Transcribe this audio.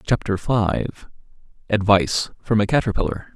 Chapter 5. Advice from a Caterpillar.